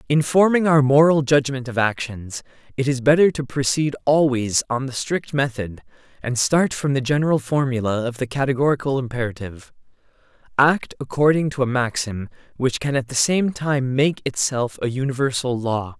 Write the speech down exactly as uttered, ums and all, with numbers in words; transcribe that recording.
In forming our moral judgment of actions, it is better to proceed always on the strict method and start from the general formula of the categorical imperative. Act according to a maxim which can at the same time make itself a universal law.